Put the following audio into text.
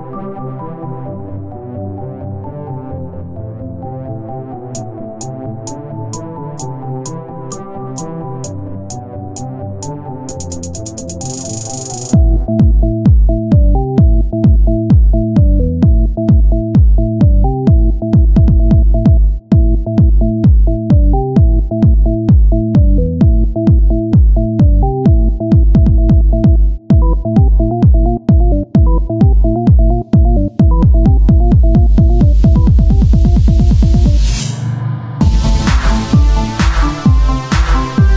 (no speech)